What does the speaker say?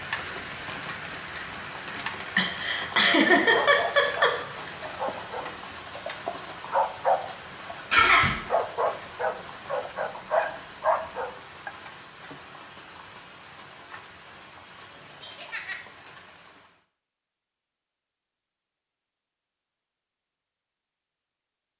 (no speech)